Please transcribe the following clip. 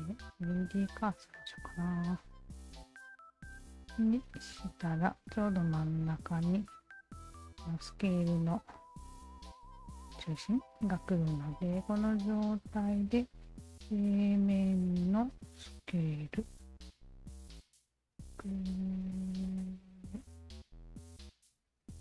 3D カーソルにしようかな。にしたら、ちょうど真ん中にスケールの中心が来るので、この状態で平面のスケール